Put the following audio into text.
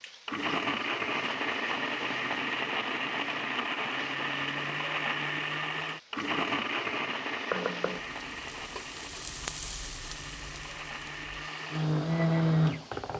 (no speech)